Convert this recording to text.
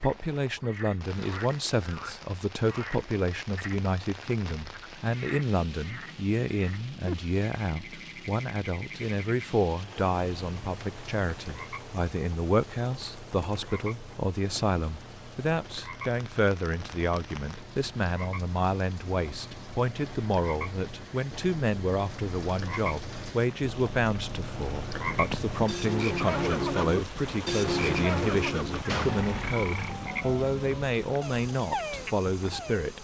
population of London is 1/7 of the total population of the United Kingdom, and in London, year in and year out, 1 adult in every 4 dies on public charity, either in the workhouse, the hospital, or the asylum. Without going further into the argument, this man on the Mile End Waste pointed the moral that when 2 men were after the one job, wages were bound to fall, but the promptings of conscience follow pretty closely the inhibitions of the criminal code, although they may or may not follow the spirit